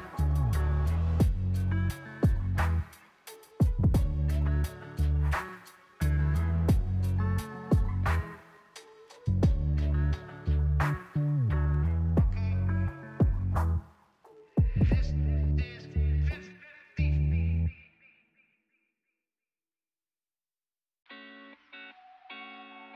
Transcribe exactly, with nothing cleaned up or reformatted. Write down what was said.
(no speech)